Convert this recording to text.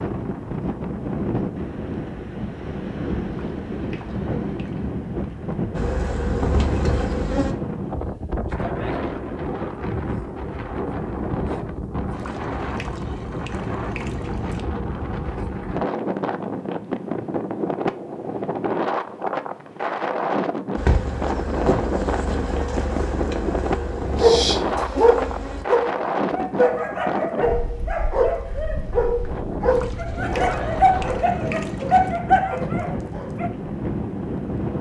(no speech)